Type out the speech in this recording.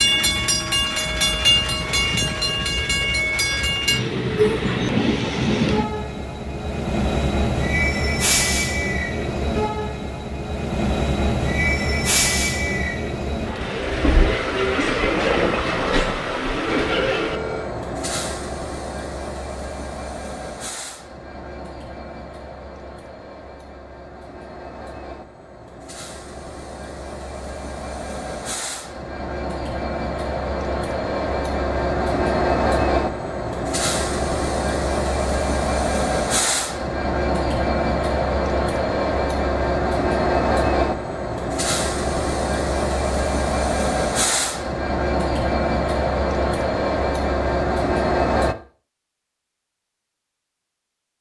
(no speech)